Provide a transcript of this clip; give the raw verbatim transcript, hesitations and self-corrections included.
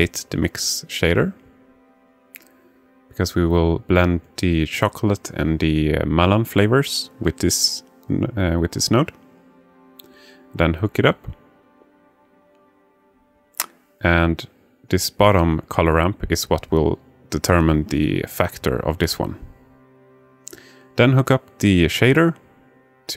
the mix shader, because we will blend the chocolate and the uh, melon flavors with this uh, with this node. Then hook it up, and this bottom color ramp is what will determine the factor of this one. Then hook up the shader